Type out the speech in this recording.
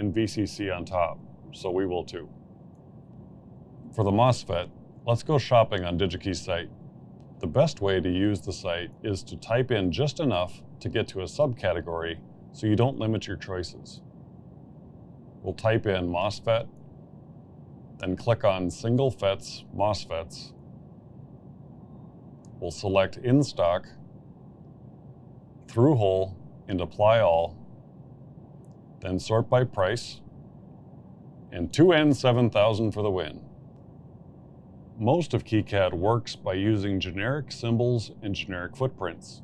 and VCC on top, so we will too. For the MOSFET, let's go shopping on DigiKey's site. The best way to use the site is to type in just enough to get to a subcategory so you don't limit your choices. We'll type in MOSFET, then click on Single FETs MOSFETs. We'll select In Stock, Through Hole, and Apply All, then sort by price, and 2N7000 for the win. Most of KiCad works by using generic symbols and generic footprints.